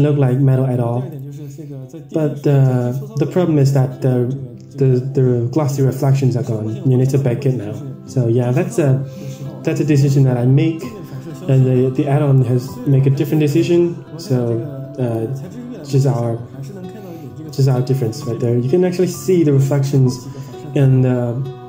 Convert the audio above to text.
look like metal at all. But the problem is that the glossy reflections are gone. You need to bake it now. So yeah, that's a decision that I make, and the add-on has make a different decision. So just our difference right there. You can actually see the reflections in the